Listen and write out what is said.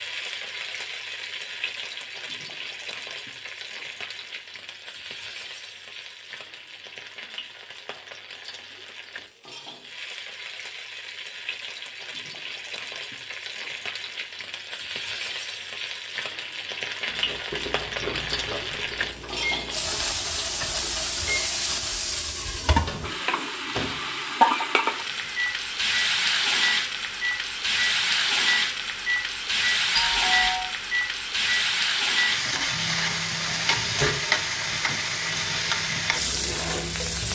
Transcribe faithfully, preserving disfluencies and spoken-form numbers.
(no speech)